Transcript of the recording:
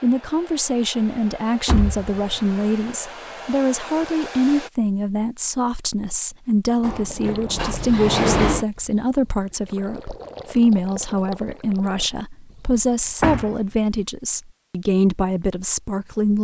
In the conversation and actions of the Russian ladies there is hardly anything of that softness and delicacy which distinguishes the sex in other parts of Europe. Females, however, in Russia possess several advantages, gained by a bit of sparkling